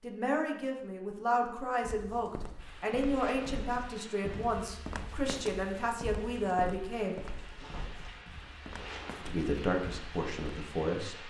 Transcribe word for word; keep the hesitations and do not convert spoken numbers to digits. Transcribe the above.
did Mary give me, with loud cries invoked, and in your ancient baptistry at once, Christian and Cassia Guida I became. To be the darkest portion of the forest,